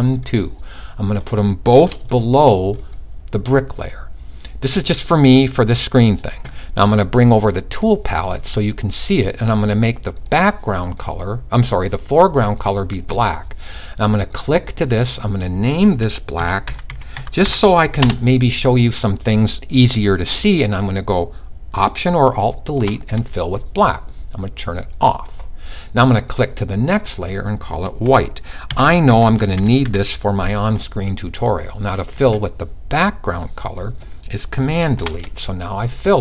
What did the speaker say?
1, 2. I'm going to put them both below the brick layer. This is just for me for this screen thing. Now I'm going to bring over the tool palette so you can see it, and I'm going to make the background color, the foreground color be black. And I'm going to click to this. I'm going to name this black just so I can maybe show you some things easier to see, and I'm going to go Option or Alt Delete and fill with black. I'm going to turn it off. Now I'm going to click to the next layer and call it white. I know I'm going to need this for my on-screen tutorial. Now to fill with the background color is Command Delete. So now I fill